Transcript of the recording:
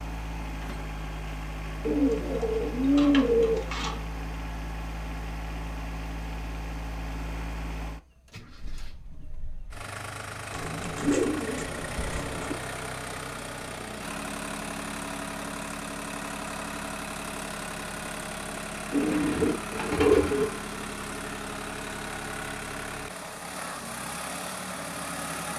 (no speech)